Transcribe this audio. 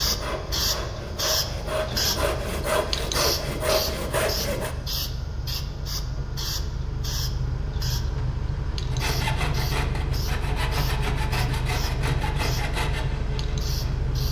(no speech)